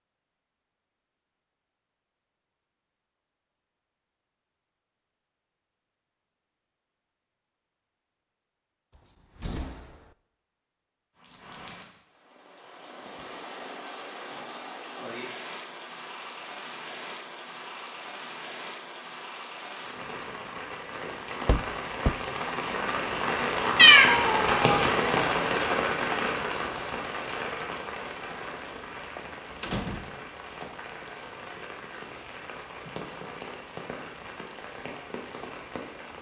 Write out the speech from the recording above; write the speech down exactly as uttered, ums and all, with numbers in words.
(no speech)